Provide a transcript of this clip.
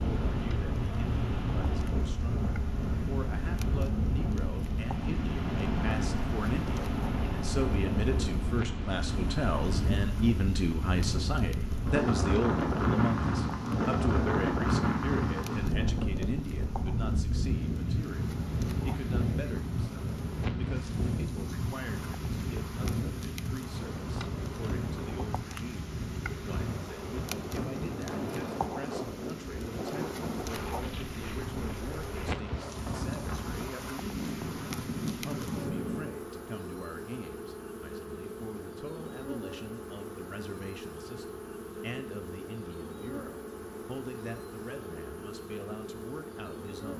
For a half-blood Negro and Indian make pass for an Indian, and so be admitted to first-class hotels and even to high society. That was the old rule among us. Up to a very recent period, an educated Indian could not succeed materially. He could not better himself, because the people required him to give unlimited free service according to the old regime. Why, said he, if I did that, as the prince of the country would attack me for the original war instincts and savagery after leaving me. Others would be afraid to come to our games, I simply for the total abolition of the reservation system and of the Indian Bureau, holding that the red man must be allowed to work out his own